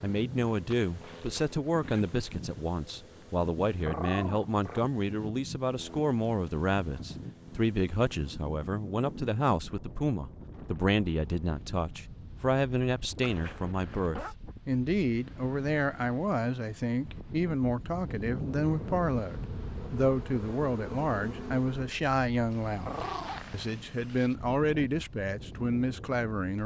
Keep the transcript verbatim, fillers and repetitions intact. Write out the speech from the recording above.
I made no ado, but set to work on the biscuits at once, while the white-haired man helped Montgomery to release about a score more of the rabbits. Three big hutches, however, went up to the house with the puma. The brandy I did not touch, for I have been an abstainer from my birth. Indeed, over there I was, I think, even more talkative than with Parload, though to the world at large I was a shy young lout. The message had been already dispatched when Miss Clavering